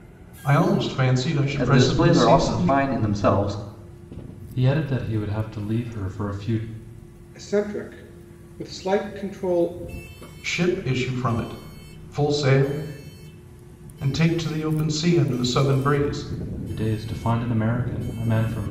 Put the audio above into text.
I almost fancied I should presently see. The displays are also fine in themselves. He added that he would have to leave her for a few... Eccentric, with slight control... Ship issue from it, full sail, and take to the open sea under the southern breeze. The day is to find an American, a man from